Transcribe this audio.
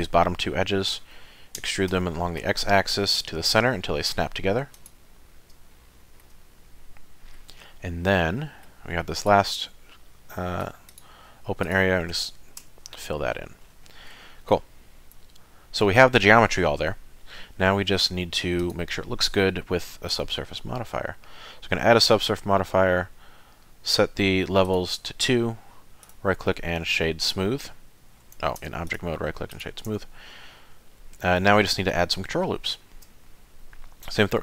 these bottom two edges, extrude them along the x-axis to the center until they snap together. And then we have this last open area, and just fill that in. Cool. So we have the geometry all there. Now we just need to make sure it looks good with a subsurface modifier. So I'm going to add a subsurface modifier, set the levels to 2, right-click and shade smooth. Oh, in object mode, right-click and shade smooth. Now we just need to add some control loops. Same